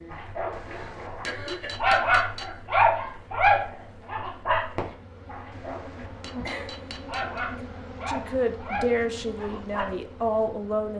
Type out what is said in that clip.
She could dare she leave Nellie all alone